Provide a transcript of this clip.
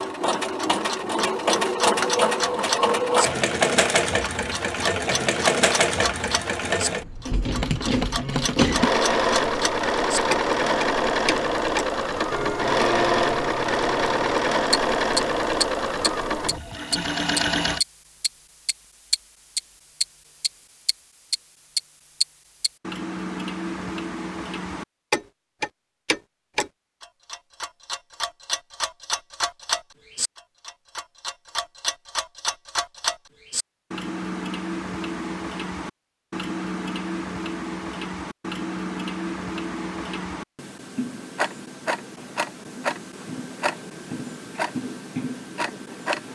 (no speech)